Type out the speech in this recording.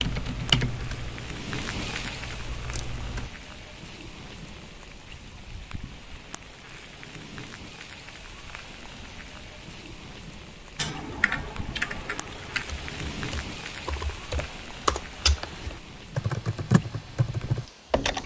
(no speech)